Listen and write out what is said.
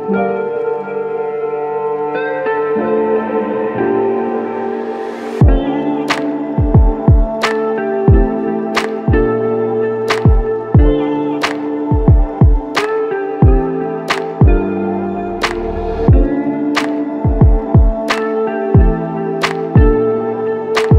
(no speech)